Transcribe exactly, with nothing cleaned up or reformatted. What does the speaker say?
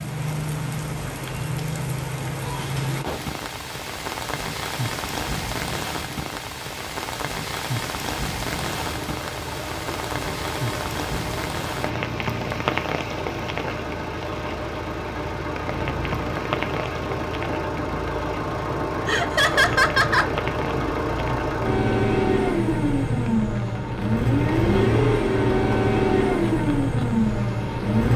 (no speech)